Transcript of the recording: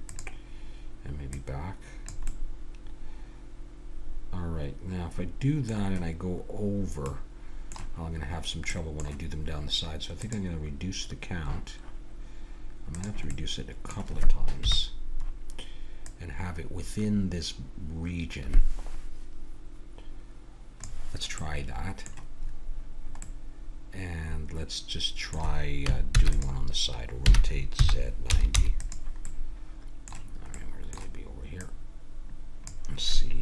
and maybe back. Alright, now if I do that and I go over, I'm going to have some trouble when I do them down the side, so I think I'm going to reduce the count. I'm going to have to reduce it a couple of times and have it within this region. Let's try that. And let's just try doing one on the side. Rotate Z90. Alright, where's it going to be? Over here. Let's see.